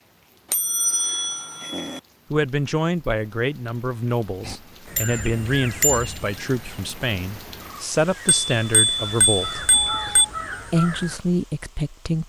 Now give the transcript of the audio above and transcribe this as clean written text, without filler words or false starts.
who had been joined by a great number of nobles and had been reinforced by troops from Spain, set up the standard of revolt. Anxiously expecting